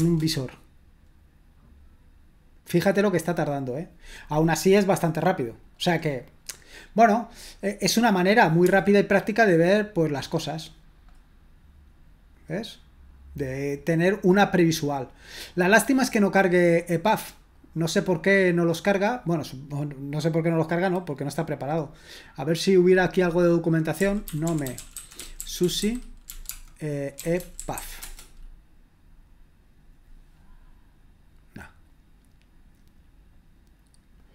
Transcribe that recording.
un visor. Fíjate lo que está tardando, ¿eh? Aún así es bastante rápido. O sea que, bueno, es una manera muy rápida y práctica de ver pues las cosas. ¿Ves? De tener una previsual. La lástima es que no cargue EPUB. No sé por qué no los carga. Bueno, no sé por qué no los carga, no, porque no está preparado. A ver si hubiera aquí algo de documentación. Nome SUSE EPUB.